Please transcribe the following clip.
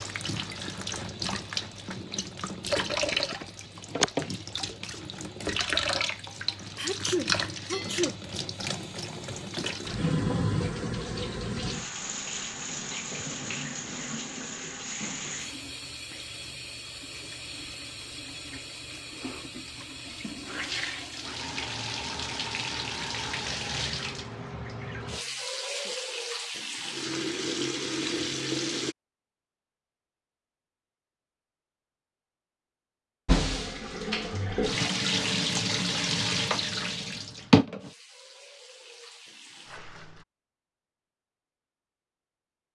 (no speech)